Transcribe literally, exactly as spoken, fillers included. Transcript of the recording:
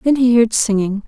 Then he heard singing,